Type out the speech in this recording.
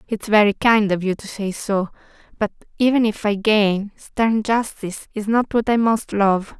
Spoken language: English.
It's very kind of you to say so, but even if I gain, stern justice is not what I most love.